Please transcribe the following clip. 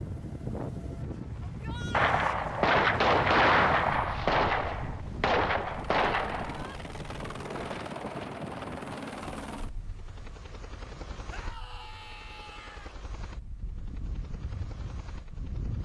(no speech)